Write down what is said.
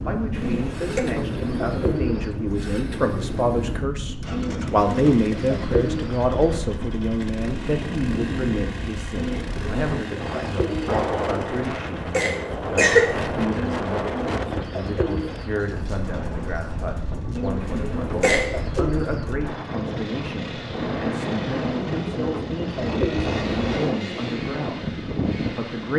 by which means they snatched him out of the danger he was in from his father's curse, while they made their prayers to God also for the young man, that he would remit his sin. I have a look at as if it was secured at sundown in the grass hut, one foot in front of under a great consternation, and some himself in the underground. But the great